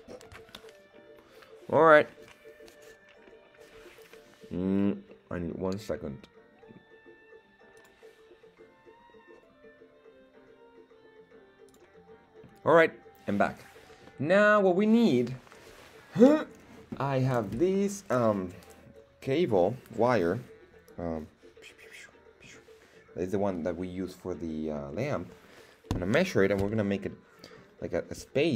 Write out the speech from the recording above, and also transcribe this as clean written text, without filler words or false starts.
Alright. I need 1 second. Alright, I'm back. Now what we need... I have this cable, wire. That's the one that we use for the lamp. I'm gonna measure it and we're gonna make it like a space.